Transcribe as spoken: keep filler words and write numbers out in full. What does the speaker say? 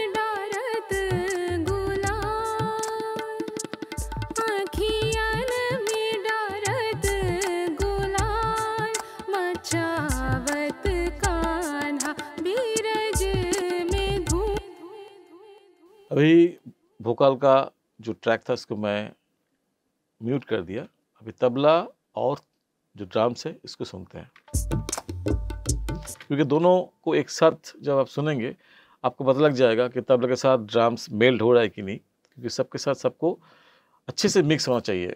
अभी वोकल का जो ट्रैक था उसको मैं म्यूट कर दिया। अभी तबला और जो ड्रम्स है इसको सुनते हैं, क्योंकि दोनों को एक साथ जब आप सुनेंगे आपको पता लग जाएगा कि तबला के साथ ड्रम्स मेल्ट हो रहा है कि नहीं, क्योंकि सबके साथ सबको अच्छे से मिक्स होना चाहिए।